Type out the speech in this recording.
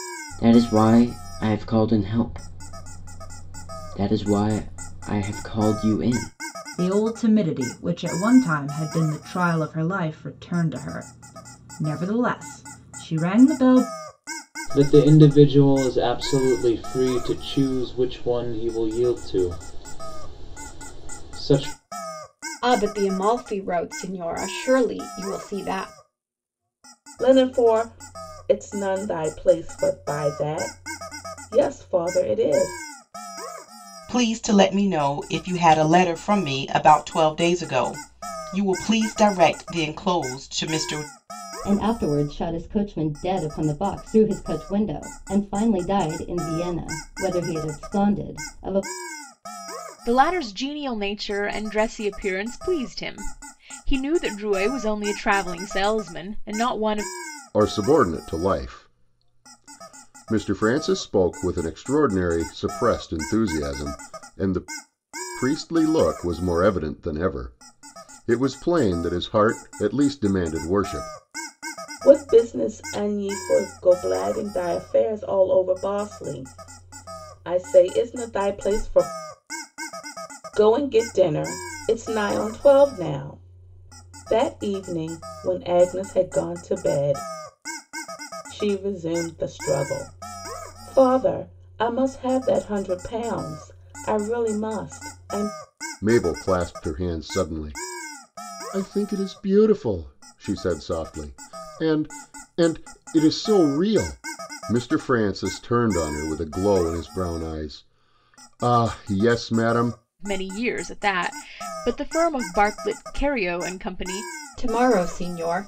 That is why I have called in help. That is why I have called you in. The old timidity, which at one time had been the trial of her life, returned to her. Nevertheless, she rang the bell. That the individual is absolutely free to choose which one he will yield to. But the Amalfi road, Signora, surely you will see that. Linen for, it's none thy place but by that. Yes, Father, it is. Please to let me know if you had a letter from me about 12 days ago. You will please direct the enclosed to Mr. And afterwards shot his coachman dead upon the box through his coach window, and finally died in Vienna, whether he had absconded of a... The latter's genial nature and dressy appearance pleased him. He knew that Drouet was only a traveling salesman, and not one of... or subordinate to life. Mr. Francis spoke with an extraordinary, suppressed enthusiasm, and the priestly look was more evident than ever. It was plain that his heart at least demanded worship. What business an ye for go blabbing thy affairs all over Bosley? I say, isn't it thy place for... Go and get dinner. It's nigh on 12 now. That evening, when Agnes had gone to bed, she resumed the struggle. Father, I must have that £100. I really must. Mabel clasped her hands suddenly. I think it is beautiful, she said softly. And it is so real. Mr. Francis turned on her with a glow in his brown eyes. Ah, yes, madam. Many years at that, but the firm of Bartlett, Cario and Company. Tomorrow, Signor.